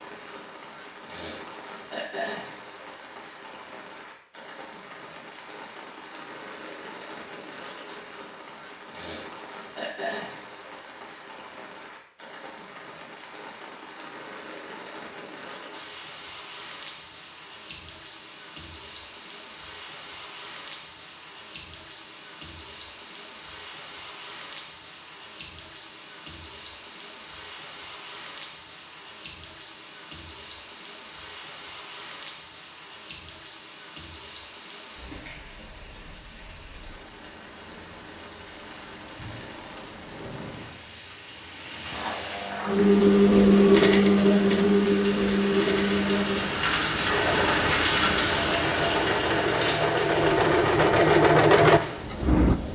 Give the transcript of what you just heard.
(no speech)